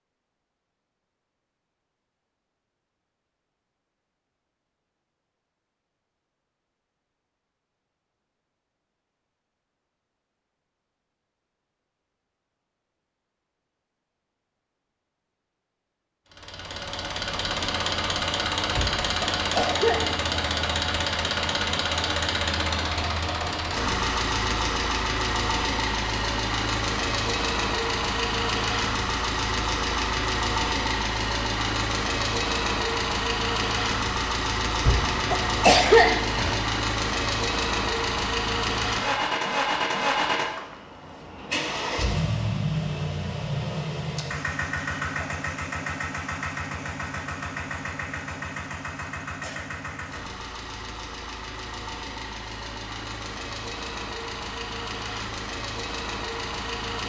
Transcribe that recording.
(no speech)